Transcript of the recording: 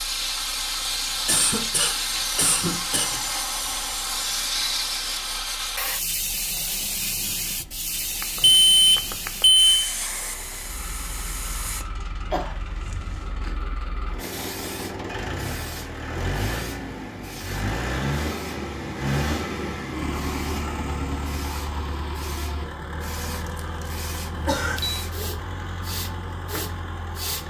(no speech)